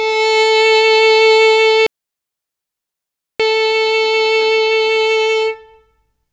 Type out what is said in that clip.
(no speech)